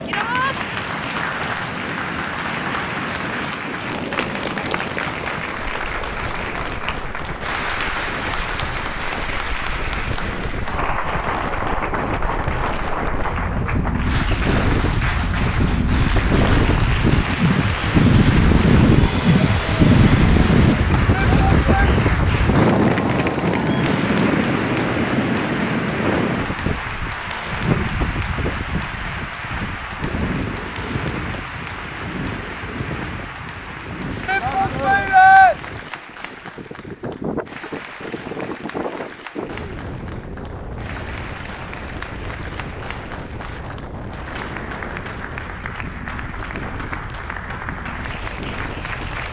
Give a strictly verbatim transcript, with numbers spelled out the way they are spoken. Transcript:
it up.